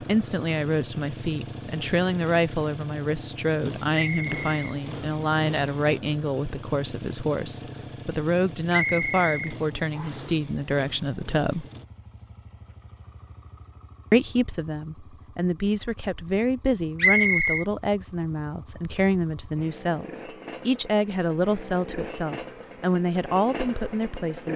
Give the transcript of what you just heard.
Instantly I rose to my feet, and trailing the rifle over my wrist strode, eyeing him defiantly, in a line at a right angle with the course of his horse. But the rogue did not go far before turning his steed in the direction of the tub. Great heaps of them, and the bees were kept very busy running with the little eggs in their mouths and carrying them into the new cells. Each egg had a little cell to itself, and when they had all been put in their places,